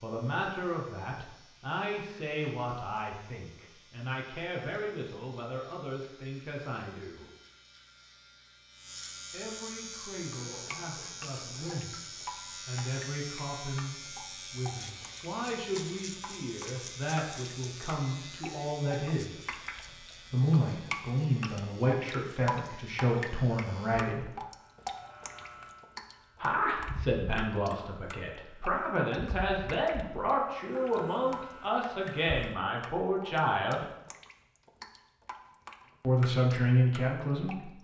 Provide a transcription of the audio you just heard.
For the matter of that, I say what I think, and I care very little whether others think as I do." Every cradle asks us this, and every coffin with it. Why should we fear that which will come to all that is? The moonlight gleams on the white shirt fabric to show it torn and ragged. "Ha!" said Pangloss to Paquette. "Providence has then brought you amongst us again, my poor child." "Or the subterranean cataclysm?"